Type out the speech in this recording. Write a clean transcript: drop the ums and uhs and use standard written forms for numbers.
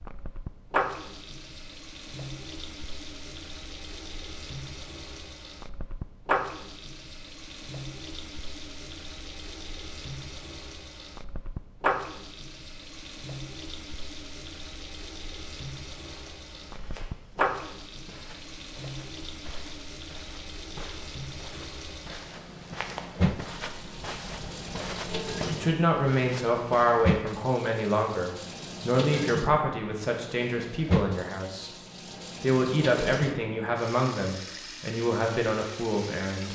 You should not remain so far away from home any longer, nor leave your property with such dangerous people in your house. They will eat up everything you have among them, and you will have been on a fool's errand."